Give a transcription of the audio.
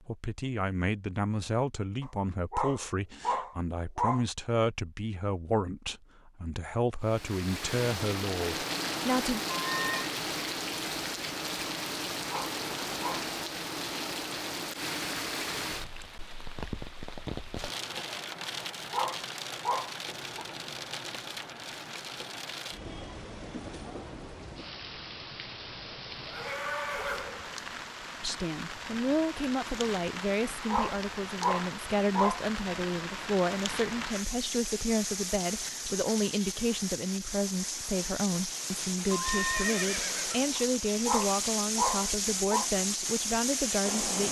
For pity I made the damoiselle to leap on her palfrey, and I promised her to be her warrant, and to help her to inter her lord. Now stand. When Will came up for the light, various skimpy articles of raiment scattered most untidily over the floor, and a certain tempestuous appearance of the bed, with only indications of any presence save her own, seemed good taste permitted, Anne surely dared her to walk along the top of the board fence which bounded the gardens of the